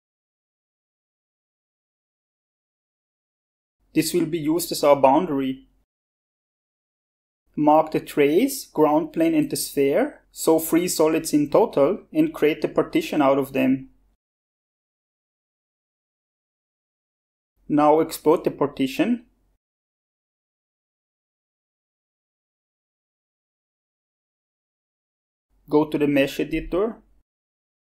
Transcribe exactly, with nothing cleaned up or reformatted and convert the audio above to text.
This will be used as our boundary. Mark the trace, ground plane and the sphere, so three solids in total, and create a partition out of them. Now explode the partition. Go to the mesh editor.